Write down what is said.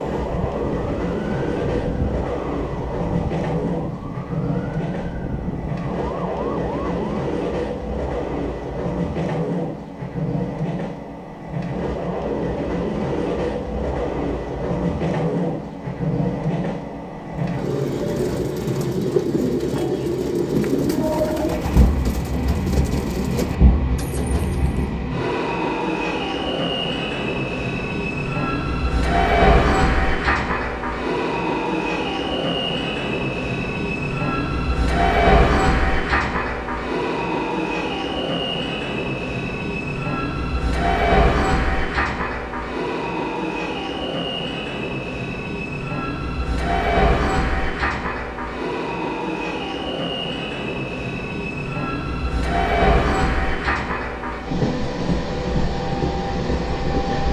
(no speech)